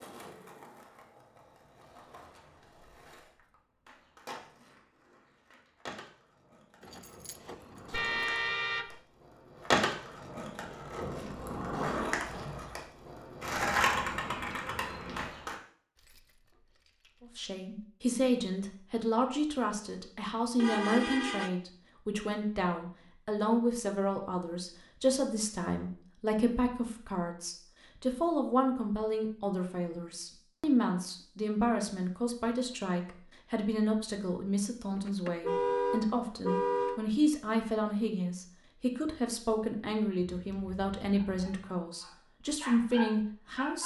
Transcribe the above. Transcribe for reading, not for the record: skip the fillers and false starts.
Shane. His agent had largely trusted a house in the American trade, which went down, along with several others, just at this time, like a pack of cards, the fall of one compelling other failures. In months, the embarrassment caused by the strike had been an obstacle in Mr. Thornton's way, and often, when his eye fell on Higgins, he could have spoken angrily to him without any present cause, just from feeling how